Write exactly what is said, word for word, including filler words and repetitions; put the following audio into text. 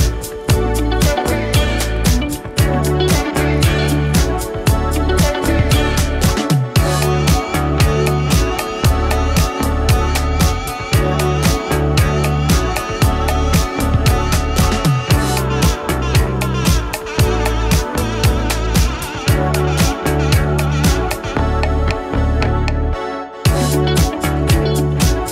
(no speech)